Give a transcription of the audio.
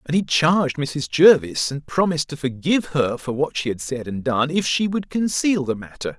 and he charged Mrs. Jervis and promised to forgive her for what she had said and done if she would conceal the matter.